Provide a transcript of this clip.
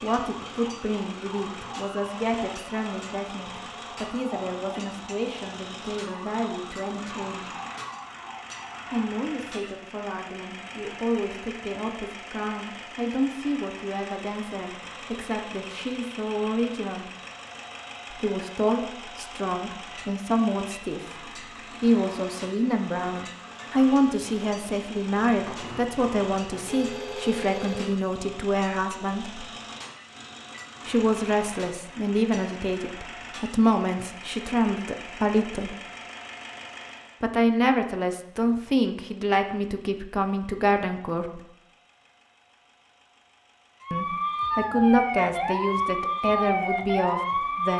What it could bring relief was as yet extremely definite, but Isabel was in a situation dictated entirely to any change. I know you say that for argument you always take the opposite ground. I don't see what you have against her, except that she is so original. He was tall, strong, and somewhat stiff. He was also lean and brown. I want to see her safely married. That's what I want to see, she frequently noted to her husband. She was restless and even agitated. At moments she trembled a little. But I nevertheless don't think he'd like me to keep coming to Gardencourt. I could not guess the use that either would be of then.